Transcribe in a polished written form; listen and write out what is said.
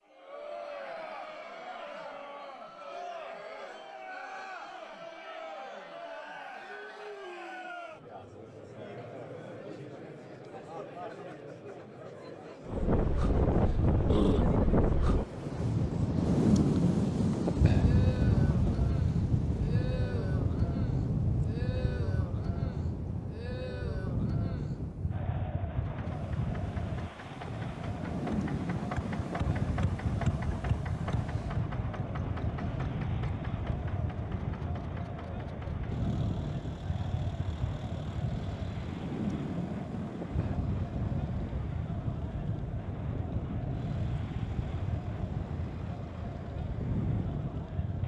(no speech)